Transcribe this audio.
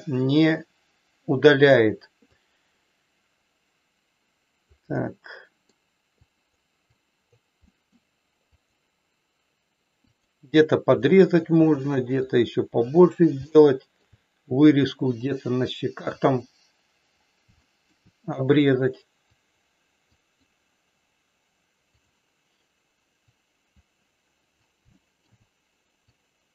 не удаляет. Так. Где-то подрезать можно, где-то еще побольше сделать вырезку, где-то на щеках там обрезать.